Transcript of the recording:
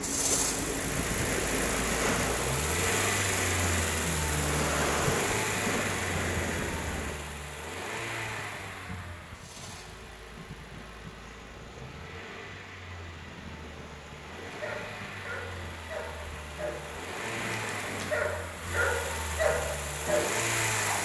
(no speech)